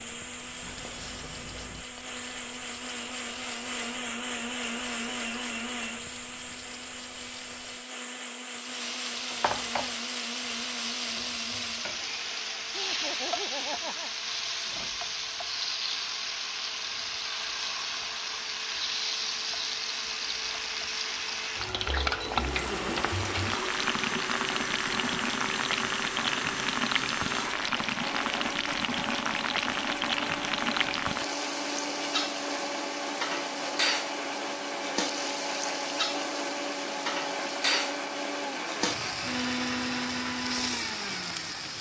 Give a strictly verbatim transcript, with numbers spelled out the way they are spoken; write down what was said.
(no speech)